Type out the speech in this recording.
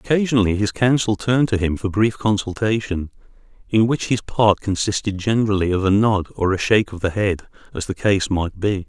Occasionally his counsel turned to him for brief consultation, in which his part consisted generally of a nod or a shake of the head, as the case might be.